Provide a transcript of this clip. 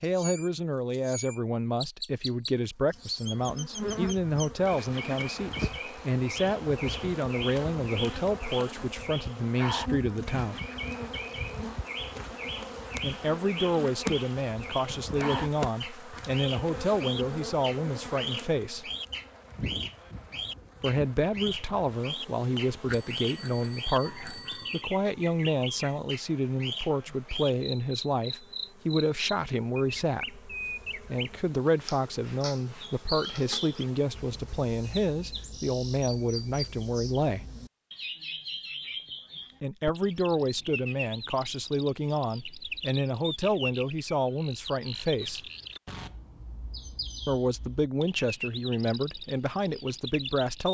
Hale had risen early, as everyone must, if he would get his breakfast in the mountains, even in the hotels in the county seats, and he sat with his feet on the railing of the hotel porch which fronted the main street of the town. In every doorway stood a man cautiously looking on, and in a hotel window he saw a woman's frightened face. For had Bad Rufe Tolliver, while he whispered at the gate, known the part, the quiet young man silently seated in the porch would play in his life, he would have shot him where he sat. And could the Red Fox have known the part his sleeping guest was to play in his, the old man would have knifed him where he lay. In every doorway stood a man cautiously looking on, and in a hotel window he saw a woman's frightened face. There was the big Winchester, he remembered, and behind it was the big brass telephone.